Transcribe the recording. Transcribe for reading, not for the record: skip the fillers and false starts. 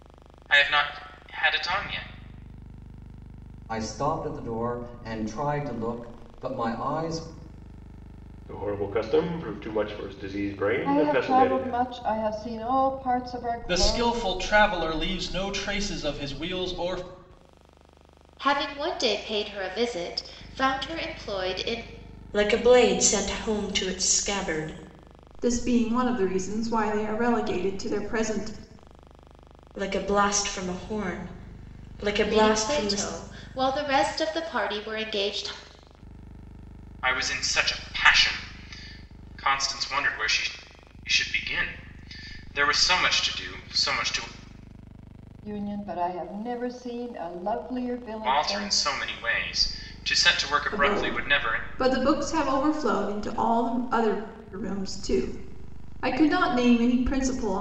I have not had it on yet. I stopped at the door and tried to look, but my eyes... The horrible custom proved too much for his diseased brain. I have traveled much. I have seen all parts of our globe. The skillful traveler leaves no traces of his wheels or... Having one day paid her a visit, found her employed in... Like a blade sent home to its scabbard. This being one of the reasons why they are relegated to their present... Like a blast from a horn. Like a blast from the... While the rest of the party were engaged... I was in such a passion. Constance wondered where she should begin. There was so much to do, so much to... Union, but I have never seen a lovelier village... Alter in so many ways. To set to work abruptly would never... But the books have overflowed into all the other rooms, too. I could not name any principal